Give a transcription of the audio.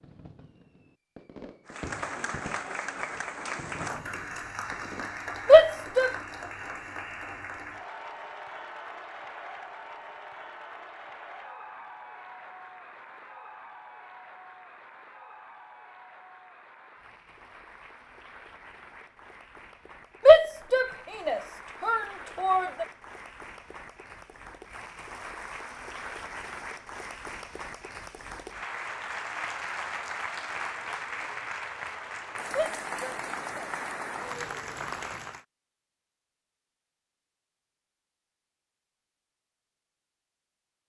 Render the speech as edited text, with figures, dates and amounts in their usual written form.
(no speech)